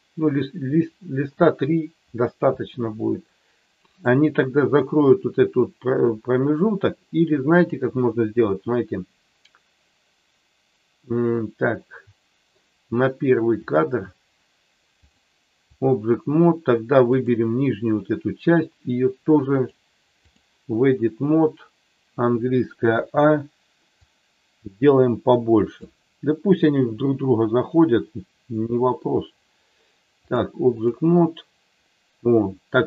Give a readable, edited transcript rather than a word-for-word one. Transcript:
Ну, листа 3 достаточно будет. Они тогда закроют вот этот промежуток. Или знаете, как можно сделать? Смотрите. Так. На первый кадр. Object Mode. Тогда выберем нижнюю вот эту часть. Ее тоже в Edit Mode. Английская А. Сделаем побольше. Да пусть они друг друга заходят. Не вопрос. Так, Object Mode. О, так.